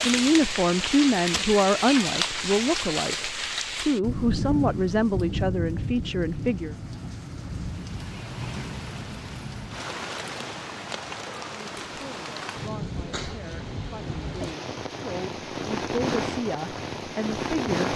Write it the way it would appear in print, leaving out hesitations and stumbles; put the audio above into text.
In a uniform, two men who are unlike will look alike. Two who somewhat resemble each other in feature and figure. And the figure